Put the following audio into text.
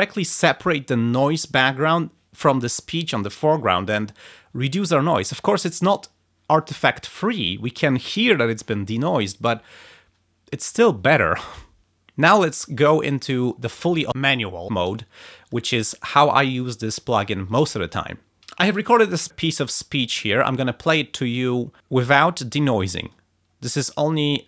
directly separate the noise background from the speech on the foreground and reduce our noise. Of course, it's not artifact free. We can hear that it's been denoised, but it's still better. Now let's go into the fully manual mode, which is how I use this plugin most of the time. I have recorded this piece of speech here. I'm going to play it to you without denoising. This is only